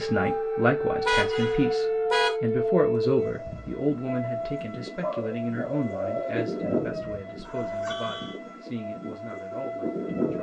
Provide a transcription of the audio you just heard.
This night likewise passed in peace, and before it was over, the old woman had taken to speculating in her own mind as to the best way of disposing of the body, seeing it was not at all likely to be